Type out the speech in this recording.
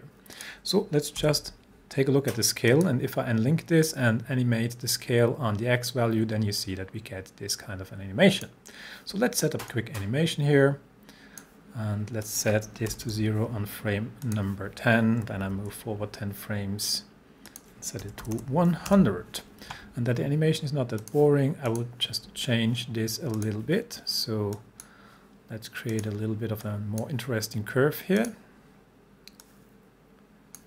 So let's just take a look at the scale, and if I unlink this and animate the scale on the X value, then you see that we get this kind of an animation. So let's set up a quick animation here, and let's set this to 0 on frame number 10. Then I move forward 10 frames and set it to 100. And that the animation is not that boring, I will just change this a little bit. So let's create a little bit of a more interesting curve here.